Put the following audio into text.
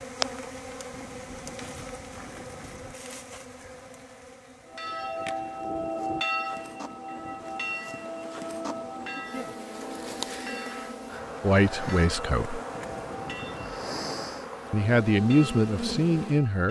white waistcoat. He had the amusement of seeing in her